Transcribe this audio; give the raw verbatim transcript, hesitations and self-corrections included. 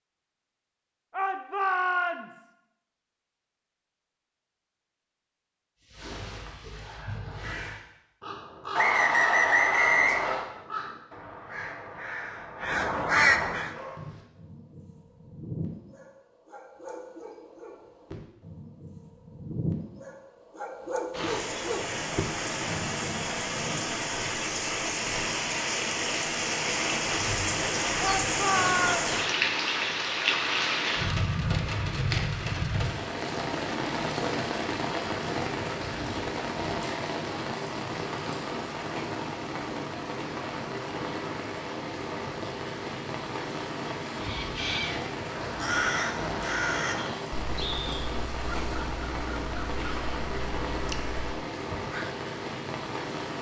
Advance!